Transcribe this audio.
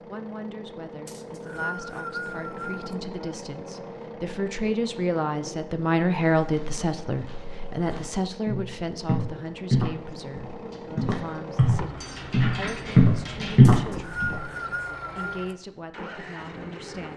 One wonders whether, as the last ox cart creaked into the distance, the fur traders realized that the miner heralded the settler, and that the settler would fence off the hunter's game preserve into farms and cities. Other things treated the children and gazed at what they could not understand.